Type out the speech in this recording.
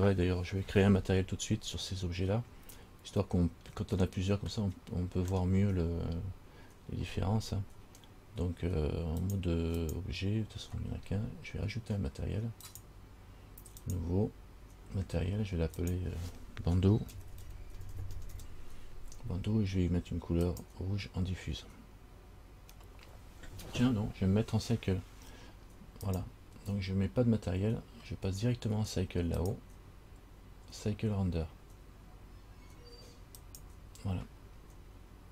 Ouais, d'ailleurs, je vais créer un matériel tout de suite sur ces objets-là, histoire qu'on, quand on a plusieurs comme ça, on peut voir mieux les différences. Hein. Donc, en mode objet, de toute façon, il n'y en a qu'un. Je vais rajouter un matériel. Nouveau matériel, je vais l'appeler bandeau. Bandeau, et je vais y mettre une couleur rouge en diffuse. Tiens, non, je vais me mettre en cycle. Voilà. Donc, je ne mets pas de matériel. Je passe directement en cycle là-haut. Cycle render. Voilà.